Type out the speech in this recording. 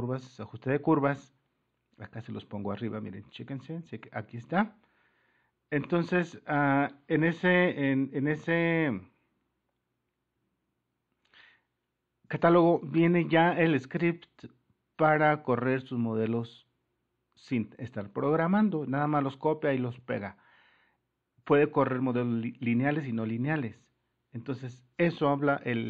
ajuste de curvas. Acá se los pongo arriba, miren, chéquense, aquí está. Entonces, en ese catálogo viene ya el script para correr sus modelos sin estar programando. Nada más los copia y los pega. Puede correr modelos lineales y no lineales. Entonces, eso habla el